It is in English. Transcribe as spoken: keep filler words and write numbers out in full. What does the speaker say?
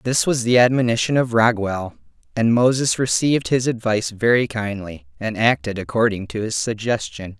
This was the admonition of Raguel, and Moses received his advice very kindly and acted according to his suggestion.